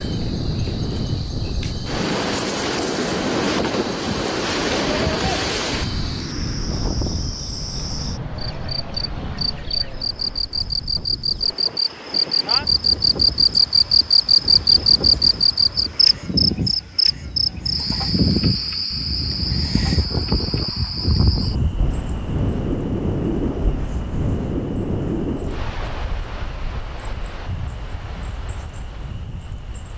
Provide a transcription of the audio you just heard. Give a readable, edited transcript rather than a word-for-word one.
Huh?